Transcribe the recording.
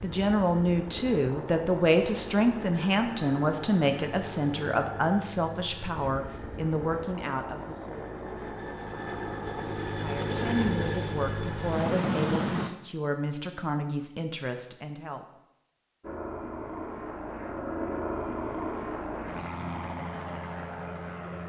The General knew, too, that the way to strengthen Hampton was to make it a center of unselfish power in the working out of the plan. It required 10 years of work before I was able to secure Mr. Carnegie's interest and help.